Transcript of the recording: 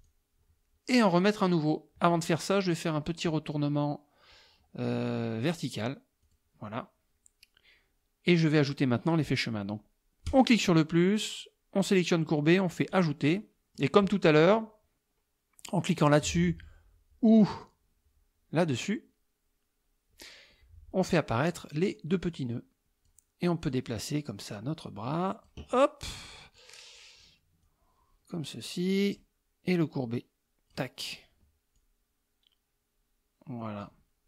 et en remettre un nouveau. Avant de faire ça, je vais faire un petit retournement vertical. Voilà. Et je vais ajouter maintenant l'effet chemin. Donc, on clique sur le plus, on sélectionne courbé, on fait ajouter. Et comme tout à l'heure, en cliquant là-dessus ou là-dessus, on fait apparaître les deux petits nœuds. Et on peut déplacer comme ça notre bras. Hop, comme ceci. Et le courbé. Tac. Voilà.